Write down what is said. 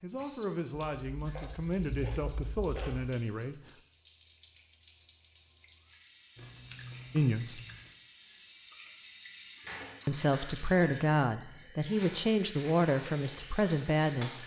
His offer of his lodging must have commended itself to Phillotson at any rate. Himself to prayer to God that he would change the water from its present badness